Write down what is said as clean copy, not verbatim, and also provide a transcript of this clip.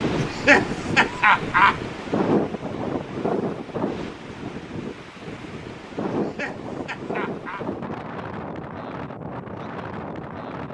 (no speech)